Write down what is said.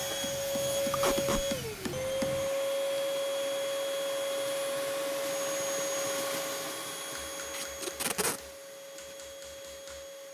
(no speech)